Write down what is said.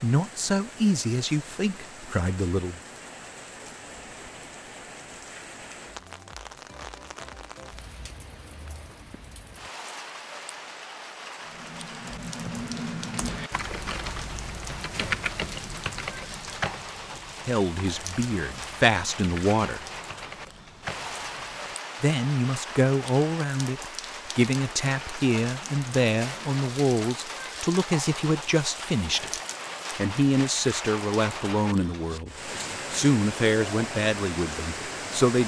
Not so easy as you think, cried the little. Held his beard fast in the water. Then you must go all round it, giving a tap here and there on the walls to look as if you had just finished it. And he and his sister were left alone in the world. Soon affairs went badly with them, so they